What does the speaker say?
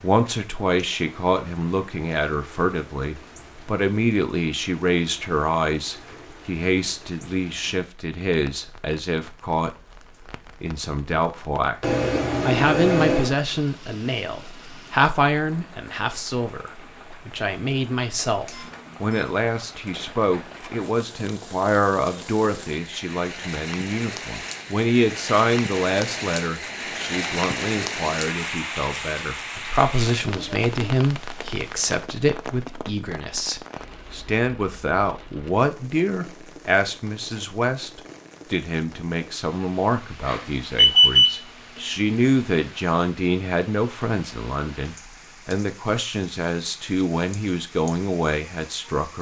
Once or twice she caught him looking at her furtively, but immediately she raised her eyes. He hastily shifted his, as if caught in some doubtful act. I have in my possession a nail, half iron and half silver, which I made myself. When at last he spoke, it was to inquire of Dorothy if she liked men in uniform. When he had signed the last letter, she bluntly inquired if he felt better. The proposition was made to him. He accepted it with eagerness. "Stand without what, dear?" asked Mrs. West. Did him to make some remark about these inquiries. She knew that John Dene had no friends in London, and the questions as to when he was going away had struck her